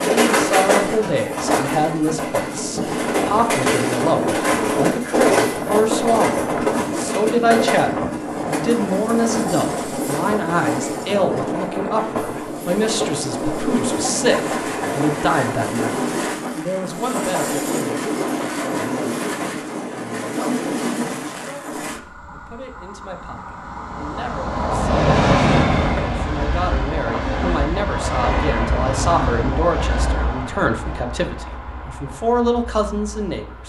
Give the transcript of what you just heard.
3 sorrowful days I had in this place, often getting low, like a crane or a swallow. So did I chatter, and did mourn as a dove, mine eyes ill with looking upward. My mistress's papoose was sick, and it died that night. There was one benefit. I put it into my pocket, and never for my daughter Mary, whom I never saw again till I saw her in Dorchester and returned from captivity, and from 4 little cousins and neighbors.